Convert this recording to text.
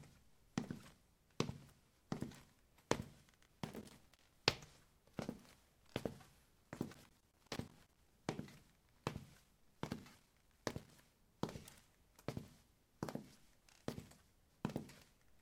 (no speech)